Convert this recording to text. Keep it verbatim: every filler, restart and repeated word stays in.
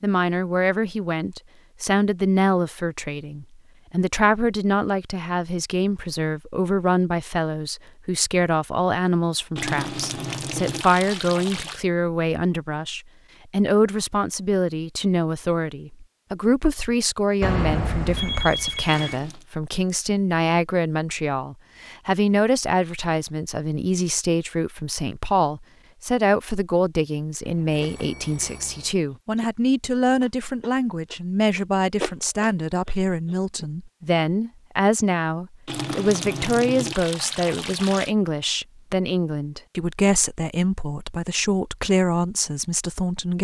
The miner, wherever he went, sounded the knell of fur trading, and the trapper did not like to have his game preserve overrun by fellows who scared off all animals from traps, set fire going to clear away underbrush, and owed responsibility to no authority. A group of three score young men from different parts of Canada, from Kingston, Niagara, and Montreal, having noticed advertisements of an easy stage route from Saint Paul, set out for the gold diggings in May eighteen sixty-two. One had need to learn a different language and measure by a different standard up here in Milton. Then, as now, it was Victoria's boast that it was more English than England. You would guess at their import by the short, clear answers Mister Thornton gave.